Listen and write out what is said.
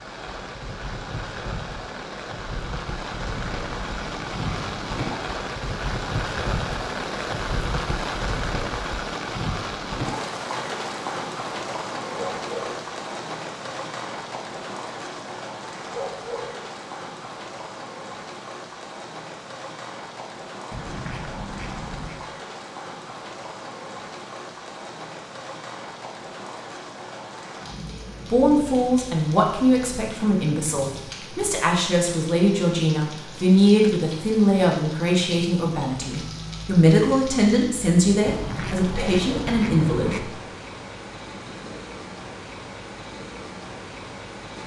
Born fools, and what can you expect from an imbecile? Mr. Ashurst was Lady Georgina, veneered with a thin layer of ingratiating urbanity. Your medical attendant sends you there as a patient and an invalid.